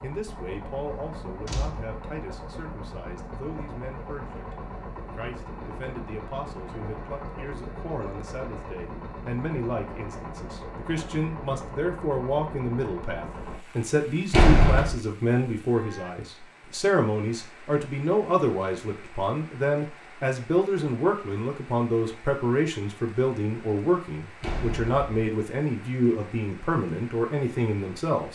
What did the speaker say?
In this way, Paul also would not have Titus circumcised, though these men purged it. Christ defended the apostles who had plucked ears of corn on the Sabbath day, and many like instances. The Christian must therefore walk in the middle path, and set these two classes of men before his eyes. Ceremonies are to be no otherwise looked upon than as builders and workmen look upon those preparations for building or working, which are not made with any view of being permanent or anything in themselves.